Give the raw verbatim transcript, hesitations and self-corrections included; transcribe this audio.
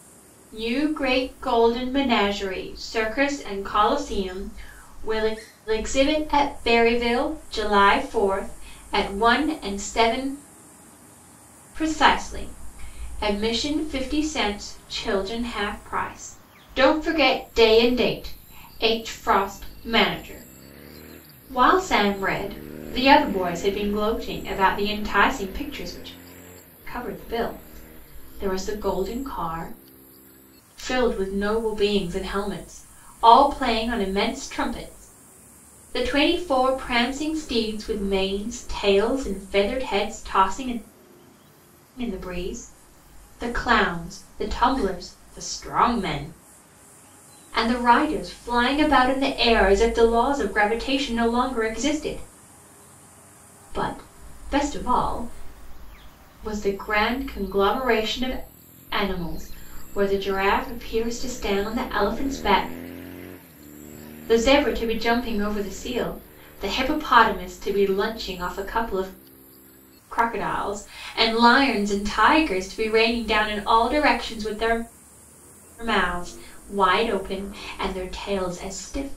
You great golden menagerie, circus, and coliseum will exhibit at Berryville, July fourth, at one and seven precisely. Admission fifty cents, children half price. Don't forget day and date. H. Frost, Manager. While Sam read, the other boys had been gloating about the enticing pictures which covered the bill. There was the golden car, filled with noble beings in helmets, all playing on immense trumpets. The twenty-four prancing steeds with manes, tails, and feathered heads tossing in, in the breeze. The clowns, the tumblers, the strong men, and the riders flying about in the air as if the laws of gravitation no longer existed. But, best of all, was the grand conglomeration of animals, where the giraffe appears to stand on the elephant's back, the zebra to be jumping over the seal, the hippopotamus to be lunching off a couple of crocodiles, and lions and tigers to be raining down in all directions with their mouths wide open and their tails as stiff